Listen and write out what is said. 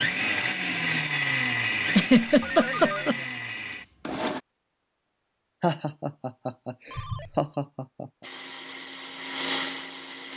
(no speech)